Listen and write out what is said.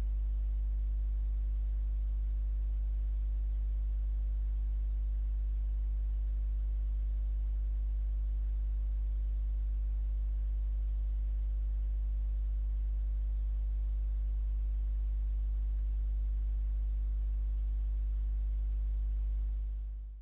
(no speech)